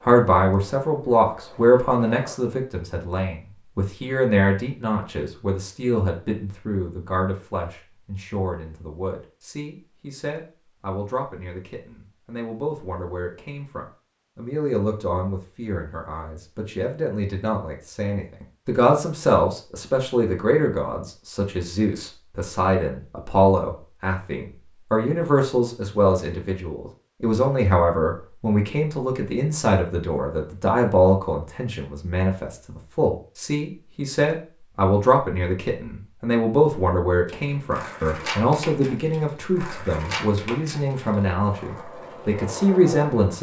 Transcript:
Hard by were several blocks whereupon the necks of the victims had lain, with here and there deep notches where the steel had bitten through the guard of flesh and shored into the wood. "See," he said, "I will drop it near the kitten, and they will both wonder where it came from." Amelia looked on with fear in her eyes, but she evidently did not like to say anything. The gods themselves, especially the greater gods, such as Zeus, Poseidon, Apollo, Athene, are universals as well as individuals. It was only, however, when we came to look at the inside of the door that the diabolical intention was manifest to the full. "See," he said, "I will drop it near the kitten, and they will both wonder where it came from." And also the beginning of truth to them was reasoning from analogy. They could see resemblances